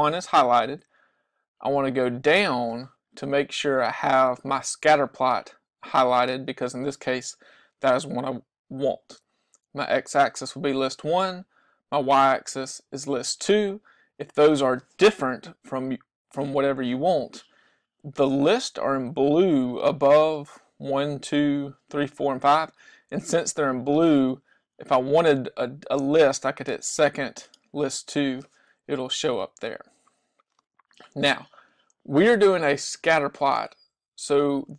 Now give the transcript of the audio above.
1 is highlighted. I want to go down to make sure I have my scatter plot highlighted, because in this case that is what I want. My x-axis will be list 1, my y-axis is list 2. If those are different from whatever you want, the lists are in blue above 1, 2, 3, 4, and 5, and since they're in blue, if I wanted a list, I could hit second, list 2, it'll show up there. Now, we are doing a scatter plot, so